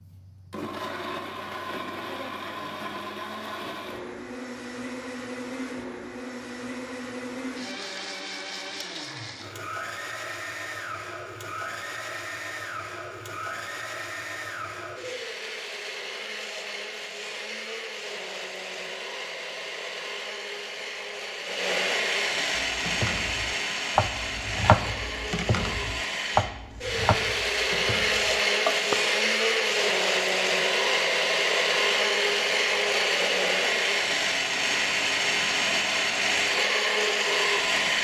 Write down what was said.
(no speech)